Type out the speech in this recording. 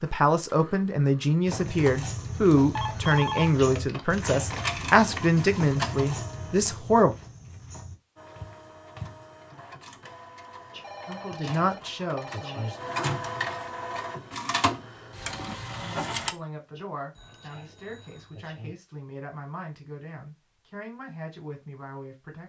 The palace opened and the genius appeared, who, turning angrily to the princess, asked indignantly, "This horrible uncle did not show so much." Pulling up the door, found a staircase which I hastily made up my mind to go down, carrying my hatchet with me by way of protection.